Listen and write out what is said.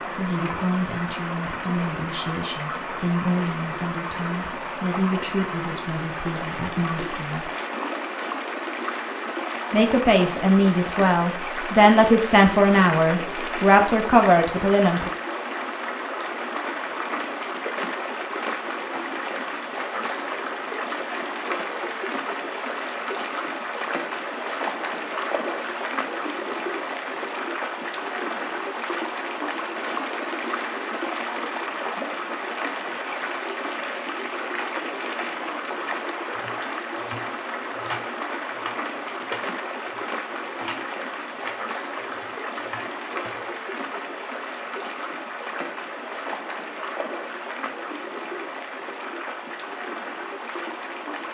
So he declined entering with any negotiation, saying only in a haughty tone that he would treat with his brother Peter utmostly. "Make a paste and knead it well, then let it stand for an hour, wrapped or covered with a linen cloth.